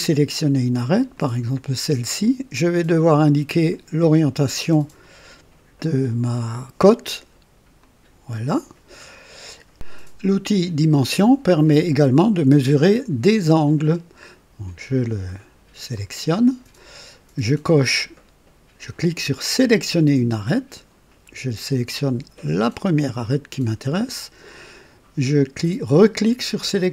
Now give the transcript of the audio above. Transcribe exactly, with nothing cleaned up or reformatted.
sélectionner une arête, par exemple celle-ci. Je vais devoir indiquer l'orientation de ma cote. Voilà. L'outil dimension permet également de mesurer des angles. Donc je le sélectionne, je coche, je clique sur sélectionner une arête, je sélectionne la première arête qui m'intéresse, je clique, reclique sur sélectionner.